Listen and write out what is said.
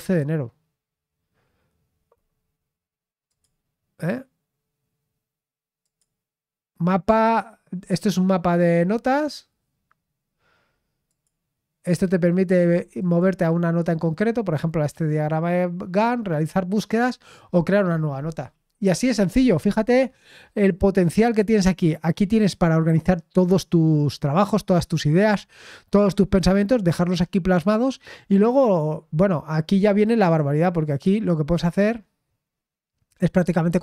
de enero. Mapa. Esto es un mapa de notas. Esto te permite moverte a una nota en concreto, por ejemplo, a este diagrama de Gantt, realizar búsquedas o crear una nueva nota. Y así es sencillo. Fíjate el potencial que tienes aquí. Aquí tienes para organizar todos tus trabajos, todas tus ideas, todos tus pensamientos, dejarlos aquí plasmados. Y luego, bueno, aquí ya viene la barbaridad, porque aquí lo que puedes hacer es prácticamente